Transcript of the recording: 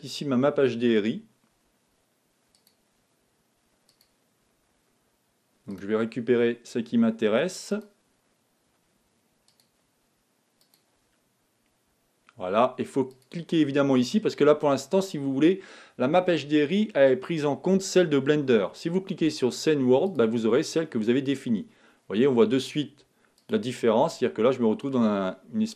Ici ma map HDRI. Donc je vais récupérer ce qui m'intéresse. Voilà, il faut cliquer évidemment ici parce que là pour l'instant, si vous voulez, la map HDRI est prise en compte celle de Blender. Si vous cliquez sur Scene World, vous aurez celle que vous avez définie. Vous voyez, on voit de suite la différence, c'est-à-dire que là je me retrouve dans une espèce